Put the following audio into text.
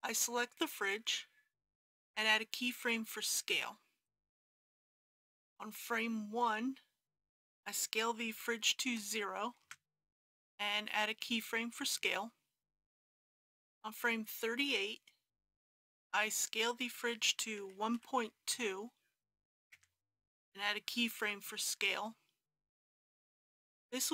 I select the fridge and add a keyframe for scale. On frame 1, I scale the fridge to 0 and add a keyframe for scale. On frame 38, I scale the fridge to 1.2 and add a keyframe for scale.